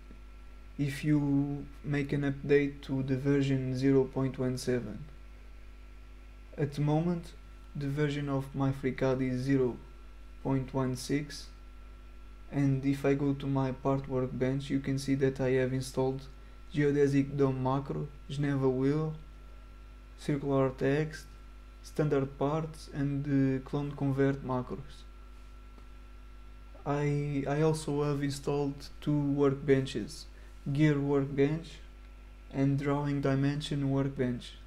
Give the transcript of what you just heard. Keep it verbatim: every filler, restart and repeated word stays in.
if you make an update to the version zero point seventeen. At the moment the version of MyFreeCAD is zero point sixteen, and if I go to my part workbench you can see that I have installed Geodesic DOM macro, Geneva wheel, circular text, standard parts, and the clone convert macros. I, I also have installed two workbenches, gear workbench and drawing dimension workbench.